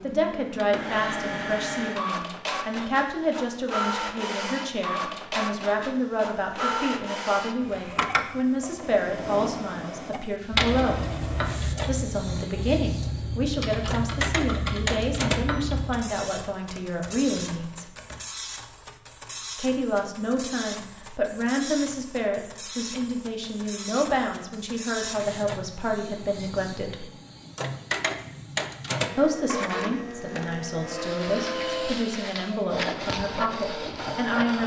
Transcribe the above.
The deck had dried fast in the fresh sea rain, and the captain had just arranged Katy in her chair, and was wrapping the rug about her feet in a fatherly way, when Mrs. Barrett, all smiles, appeared from below. "This is only the beginning. We shall get across the sea in a few days, and then we shall find out what going to Europe really means." Katy lost no time, but ran to Mrs. Barrett, whose indignation knew no bounds when she heard how the helpless party had been neglected. "Post this morning," said the nice old stewardess, producing an envelope from her pocket, "and I am